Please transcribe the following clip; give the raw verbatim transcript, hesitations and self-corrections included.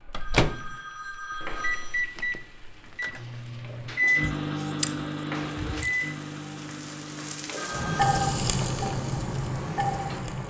(no speech)